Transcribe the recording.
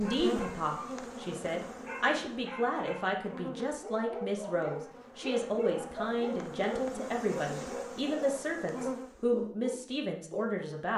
Indeed, Papa, she said. I should be glad if I could be just like Miss Rose. She is always kind and gentle to everybody, even the servants, whom Miss Stevens orders about.